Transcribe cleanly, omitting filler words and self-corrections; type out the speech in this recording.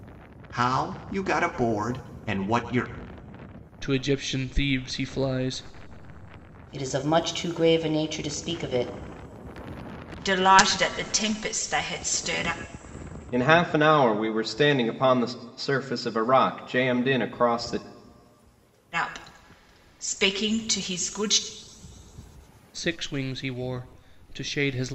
How you got aboard and what you're... To Egyptian Thebes he flies. It is of much too grave a nature to speak of it. Delighted at the tempest they had stirred up. In half an hour we were standing upon the surface of a rock, jammed in across the... Up, speaking to his good... 6 wings he wore, to shade his